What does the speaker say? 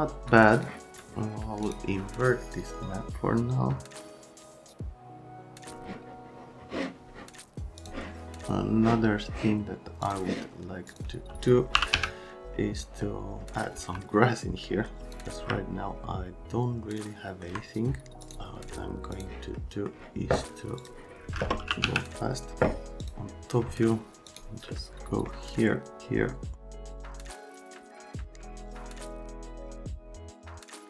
Not bad. I will invert this map for now. Another thing that I would like to do is to add some grass in here, because right now I don't really have anything. What I'm going to do is to go fast on top view, just go here, here.